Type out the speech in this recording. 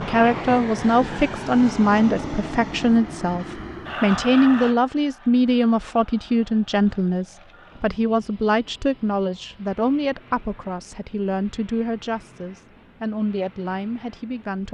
character was now fixed on his mind as perfection itself, maintaining the loveliest medium of fortitude and gentleness, but he was obliged to acknowledge that only at Uppercross had he learned to do her justice, and only at Lyme had he begun to